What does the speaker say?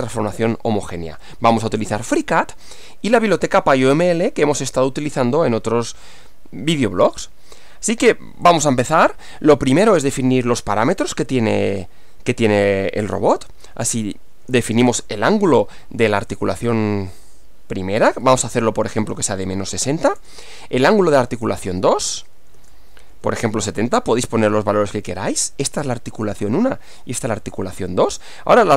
transformación homogénea. Vamos a utilizar FreeCAD y la biblioteca PyOML que hemos estado utilizando en otros videoblogs. Así que vamos a empezar. Lo primero es definir los parámetros que tiene el robot. Así definimos el ángulo de la articulación primera. Vamos a hacerlo, por ejemplo, que sea de menos 60. El ángulo de la articulación 2, por ejemplo, 70. Podéis poner los valores que queráis. Esta es la articulación 1 y esta es la articulación 2. Ahora, la